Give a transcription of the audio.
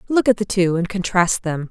Look at the two and contrast them.